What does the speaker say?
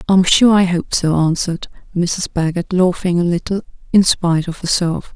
"I'm sure I hope so," answered Mrs. Baggett, laughing a little in spite of herself.